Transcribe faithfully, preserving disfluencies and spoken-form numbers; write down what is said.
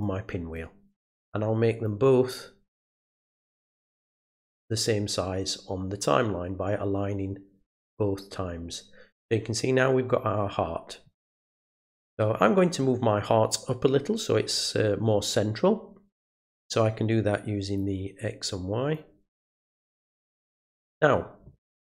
on my pinwheel, and I'll make them both the same size on the timeline by aligning both times. So you can see now we've got our heart. So I'm going to move my heart up a little so it's uh, more central. So I can do that using the X and Y. Now,